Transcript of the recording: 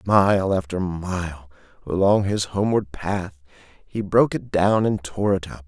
Mile after mile along his homeward path he broke it down and tore it up.